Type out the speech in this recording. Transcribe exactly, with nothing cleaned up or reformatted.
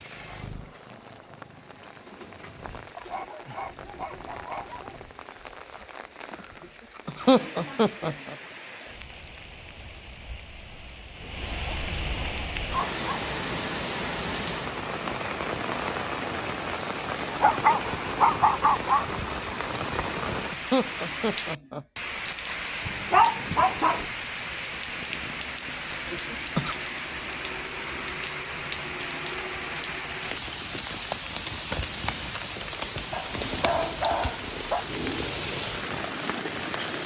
(no speech)